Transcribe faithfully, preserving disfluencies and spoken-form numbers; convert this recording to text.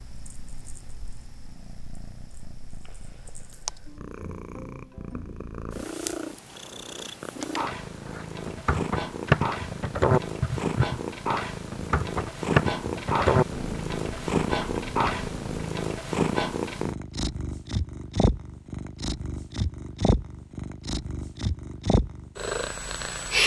(no speech)